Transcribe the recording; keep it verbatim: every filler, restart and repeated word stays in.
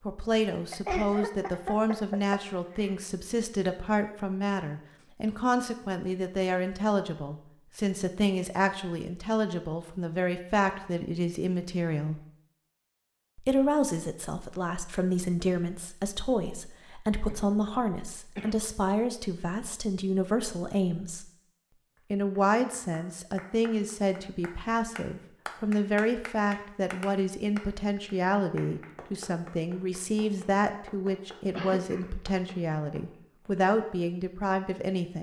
For Plato supposed that the forms of natural things subsisted apart from matter, and consequently that they are intelligible, since a thing is actually intelligible from the very fact that it is immaterial. It arouses itself at last from these endearments as toys, and puts on the harness, and aspires to vast and universal aims. In a wide sense, a thing is said to be passive from the very fact that what is in potentiality to something receives that to which it was in potentiality, without being deprived of anything.